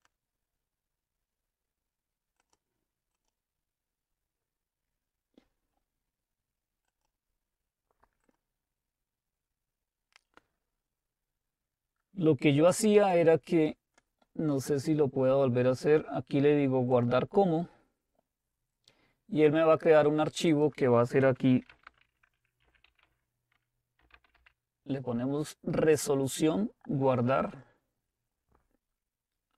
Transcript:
Lo que yo hacía era que, no sé si lo puedo volver a hacer, aquí le digo guardar como, y él me va a crear un archivo que va a ser aquí. Le ponemos resolución, guardar.